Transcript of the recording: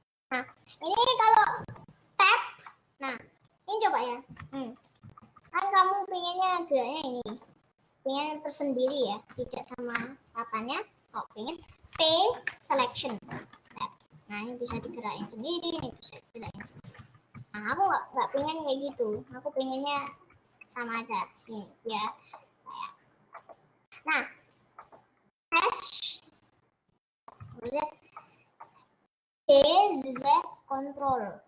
Nah, ini kalau tap, nah ini coba ya. Kan kamu pengennya geraknya ini, pengen tersendiri ya, tidak sama papannya. Oh, pengen P selection. Tap. Nah ini bisa digerakin sendiri, ini bisa digerakin sendiri. Nah aku nggak pengen kayak gitu, aku pengennya sama aja nih ya. Nah, hash G Z control.